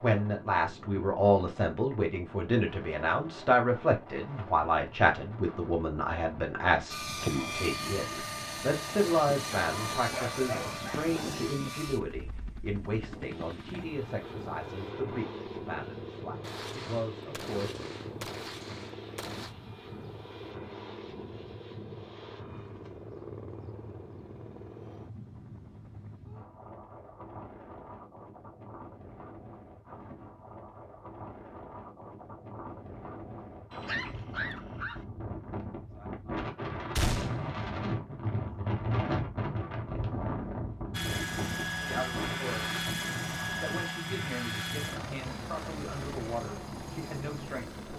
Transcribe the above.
When at last we were all assembled waiting for dinner to be announced, I reflected, while I chatted with the woman I had been asked to take in, that civilized man practices a strange ingenuity in wasting on tedious exercises the briefest man in his life. It was, of course, that when she did marry the ship and properly under the water, she had no strength to pull.